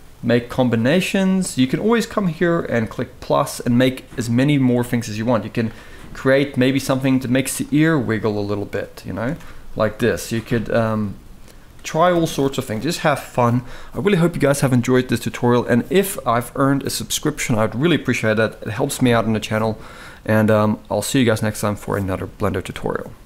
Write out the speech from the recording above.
Make combinations. You can always come here and click plus and make as many morphings as you want. You can create maybe something that makes the ear wiggle a little bit, you know, like this. You could try all sorts of things, just have fun. I really hope you guys have enjoyed this tutorial, and if I've earned a subscription, I'd really appreciate that. It helps me out on the channel, and I'll see you guys next time for another Blender tutorial.